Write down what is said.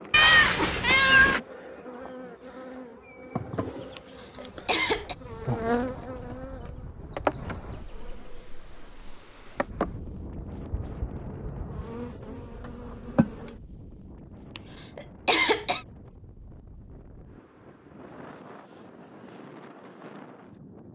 (no speech)